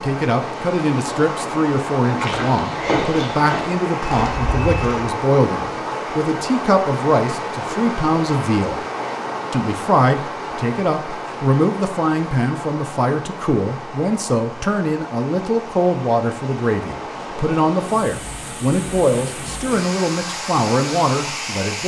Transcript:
Take it up, cut it into strips 3 or 4 inches long, put it back into the pot with the liquor it was boiled in, with a teacup of rice to 3 pounds of veal. Gently fried, take it up, remove the frying pan from the fire to cool. When so, turn in a little cold water for the gravy. Put it on the fire. When it boils, stir in a little mixed flour and water, let it boil.